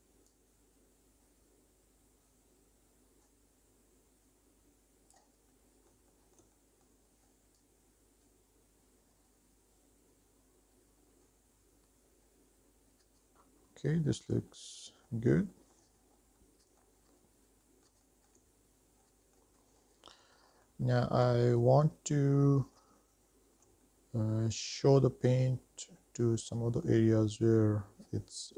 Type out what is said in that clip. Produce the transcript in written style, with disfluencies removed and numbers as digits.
Okay, this looks good. Now I want to show the paint to some of the areas where it's